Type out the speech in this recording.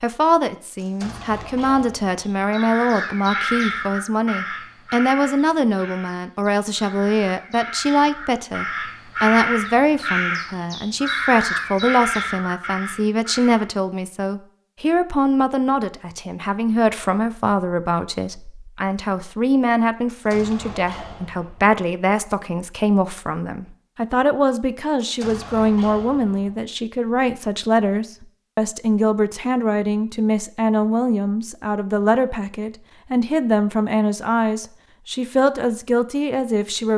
Her father, it seems, had commanded her to marry my lord the Marquis for his money, and there was another nobleman, or else a chevalier, that she liked better, and that was very fond of her, and she fretted for the loss of him, I fancy, but she never told me so. Hereupon mother nodded at him, having heard from her father about it, and how 3 men had been frozen to death, and how badly their stockings came off from them. I thought it was because she was growing more womanly that she could write such letters, dressed in Gilbert's handwriting, to Miss Anna Williams out of the letter packet, and hid them from Anna's eyes. She felt as guilty as if she were